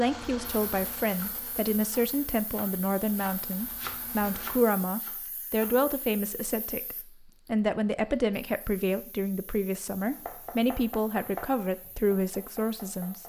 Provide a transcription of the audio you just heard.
Length was told by Fren that in a certain temple on the northern mountain, Mount Kurama, there dwelt a famous ascetic, and that when the epidemic had prevailed during the previous summer, many people had recovered through his exorcisms.